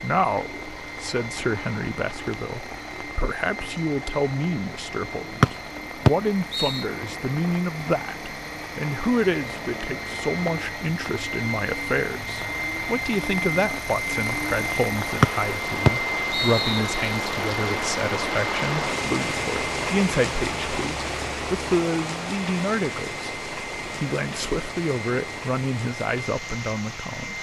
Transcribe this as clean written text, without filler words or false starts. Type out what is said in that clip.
"Now," said Sir Henry Baskerville, "perhaps you will tell me, Mr. Holmes, what in thunder is the meaning of that, and who it is that takes so much interest in my affairs." "What do you think of that, Watson?" cried Holmes in high glee, rubbing his hands together with satisfaction. "The inside page, please, with the leading articles." He glanced swiftly over it, running his eyes up and down the columns.